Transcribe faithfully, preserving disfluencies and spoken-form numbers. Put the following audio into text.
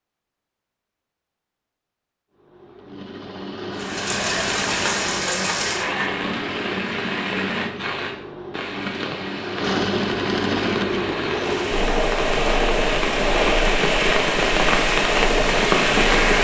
(no speech)